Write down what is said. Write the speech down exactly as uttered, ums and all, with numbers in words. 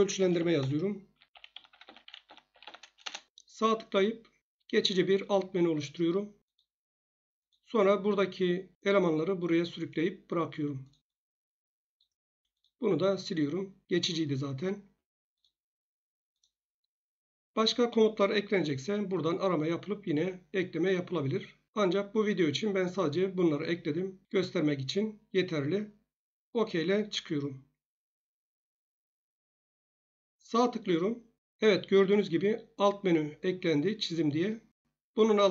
ölçülendirme yazıyorum. Sağ tıklayıp geçici bir alt menü oluşturuyorum. Sonra buradaki elemanları buraya sürükleyip bırakıyorum. Bunu da siliyorum. Geçiciydi zaten. Başka komutlar eklenecekse buradan arama yapılıp yine ekleme yapılabilir. Ancak bu video için ben sadece bunları ekledim. Göstermek için yeterli. OK ile çıkıyorum. Sağ tıklıyorum. Evet, gördüğünüz gibi alt menü eklendi çizim diye. Bunun